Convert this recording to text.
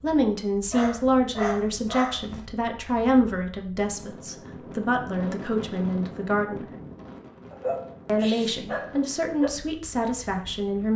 Leamington seems largely under subjection to that triumvirate of despots, the butler, the coachman, and the gardener. Animation, and a certain sweet satisfaction in her